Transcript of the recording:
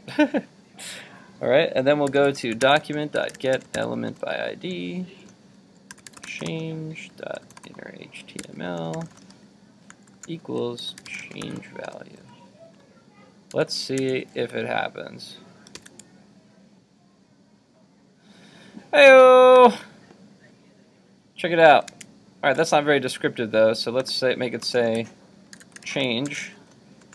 Alright, and then we'll go to document.getElementById, change.innerHTML equals change value. Let's see if it happens. Heyo! Check it out. Alright, that's not very descriptive though, so let's make it say change